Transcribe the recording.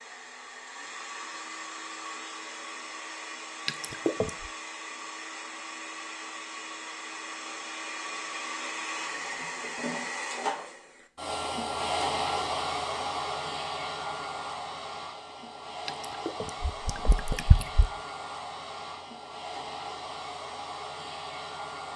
(no speech)